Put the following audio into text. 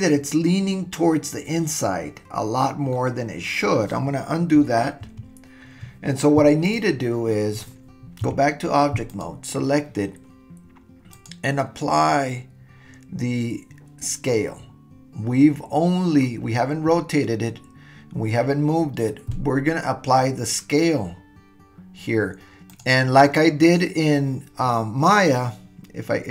that it's leaning towards the inside a lot more than it should. I'm going to undo that. And so what I need to do is go back to object mode, select it, and apply the scale. We haven't rotated it, we haven't moved it. We're going to apply the scale here. And like I did in Maya, if I